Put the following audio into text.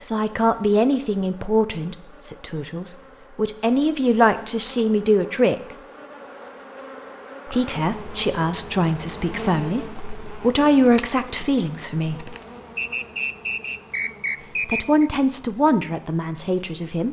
"As I can't be anything important," said Tootles, "would any of you like to see me do a trick?" "Peter," she asked, trying to speak firmly, "what are your exact feelings for me?" "That one tends to wonder at the man's hatred of him,"